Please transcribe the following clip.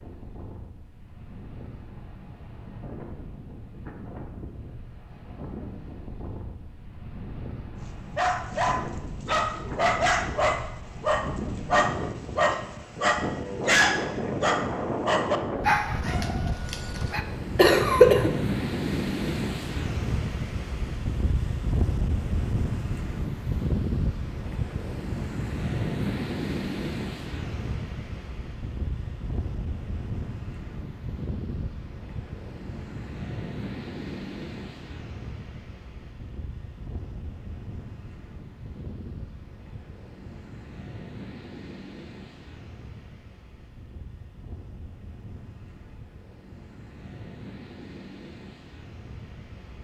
(no speech)